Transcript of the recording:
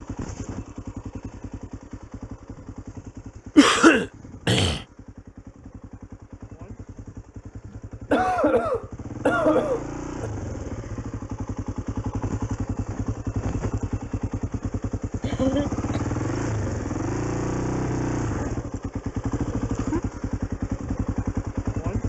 (no speech)